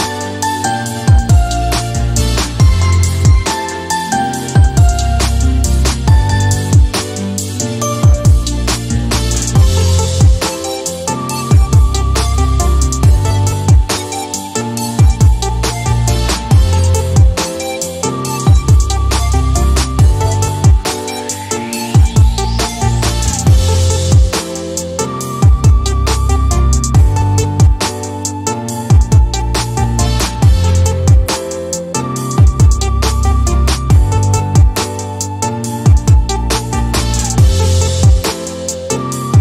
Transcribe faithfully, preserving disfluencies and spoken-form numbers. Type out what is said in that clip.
(no speech)